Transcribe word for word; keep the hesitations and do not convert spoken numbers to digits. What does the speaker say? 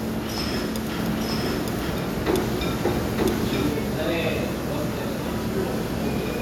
(no speech)